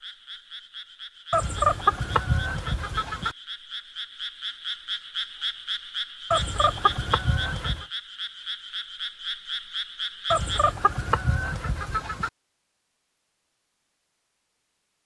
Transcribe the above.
(no speech)